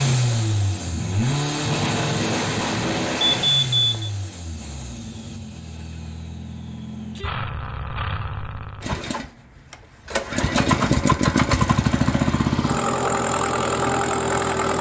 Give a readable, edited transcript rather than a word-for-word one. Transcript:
(no speech)